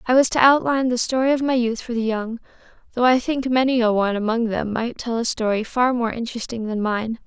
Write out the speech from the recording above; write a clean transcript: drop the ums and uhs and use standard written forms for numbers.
I was to outline the story of my youth for the young, though I think many a one among them might tell a story far more interesting than mine.